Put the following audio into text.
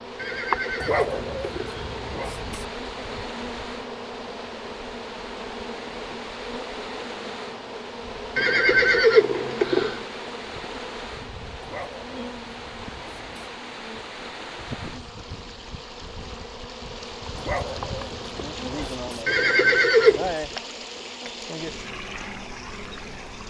(no speech)